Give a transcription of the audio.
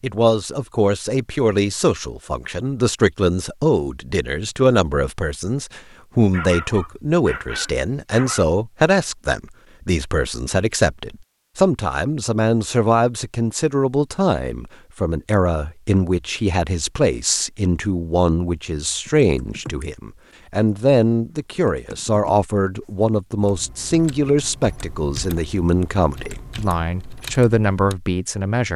It was, of course, a purely social function. The Stricklands owed dinners to a number of persons whom they took no interest in, and so had asked them. These persons had accepted. Sometimes a man survives a considerable time from an era in which he had his place into one which is strange to him, and then the curious are offered one of the most singular spectacles in the human comedy. Line, show the number of beats in a measure.